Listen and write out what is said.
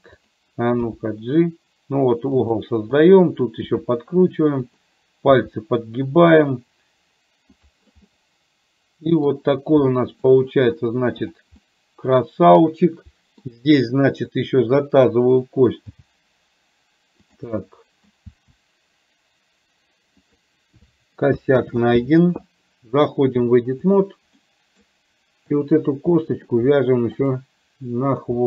А ну-ка, G. Ну вот угол создаем. Тут еще подкручиваем. Пальцы подгибаем. И вот такой у нас получается, значит, красавчик. Здесь, значит, еще за тазовую кость. Так. Косяк найден. Заходим в Edit Mode. И вот эту косточку вяжем еще на хвост.